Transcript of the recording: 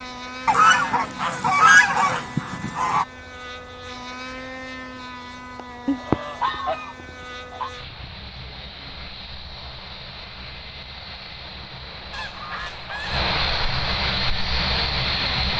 (no speech)